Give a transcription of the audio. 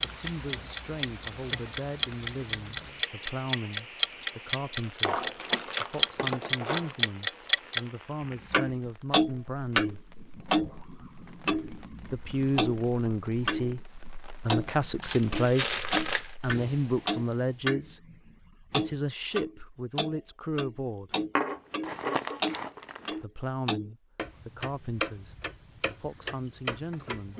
Timbers strain to hold the dead in the living, the ploughman, the carpenters, the fox-hunting gentleman, and the farmer's selling of mutton brandy. The pews are worn and greasy, and the cassocks in place, and the hymn books on the ledges. It is a ship with all its crew aboard. The ploughman, the carpenters, the fox-hunting gentleman,